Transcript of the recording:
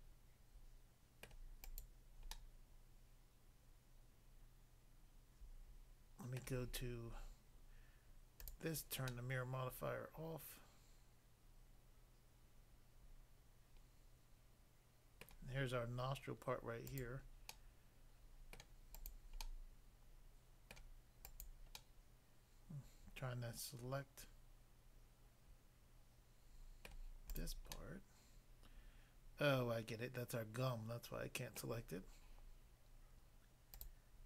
Let me go to this, turn the mirror modifier off. And here's our nostril part right here. Trying to select this part. Oh, I get it. That's our gum. That's why I can't select it.